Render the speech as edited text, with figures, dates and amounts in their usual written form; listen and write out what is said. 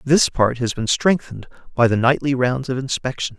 This part has been strengthened by the nightly rounds of inspection.